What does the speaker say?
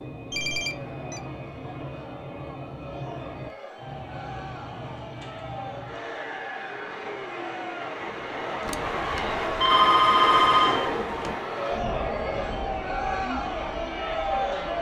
(no speech)